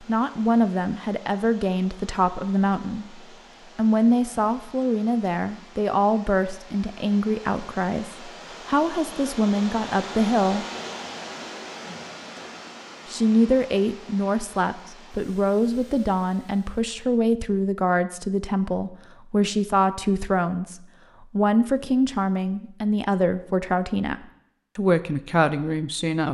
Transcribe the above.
Not one of them had ever gained the top of the mountain, and when they saw Florina there, they all burst into angry outcries. How has this woman got up the hill? She neither ate nor slept, but rose with the dawn and pushed her way through the guards to the temple, where she saw 2 thrones, one for King Charming and the other for Troutina. To work in a carding room soon after.